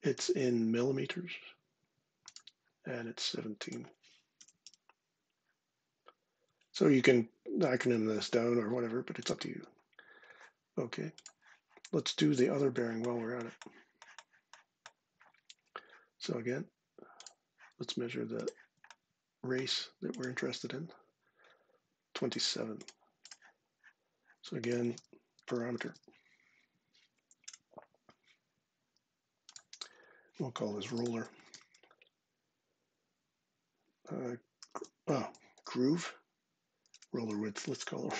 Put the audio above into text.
It's in millimeters, and it's 17. So you can acronym this down or whatever, but it's up to you. Okay, let's do the other bearing while we're at it. So again, let's measure the race that we're interested in, 27. So again, parameter. We'll call this roller. Groove, roller width, let's call it